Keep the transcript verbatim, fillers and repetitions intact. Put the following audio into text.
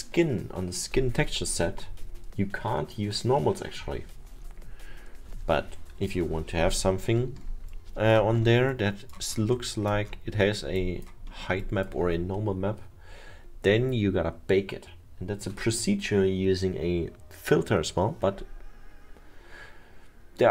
skin, on the skin texture set, you can't use normals actually. But if you want to have something uh, on there that looks like it has a height map or a normal map, then you gotta bake it. And that's a procedure using a filter as well, but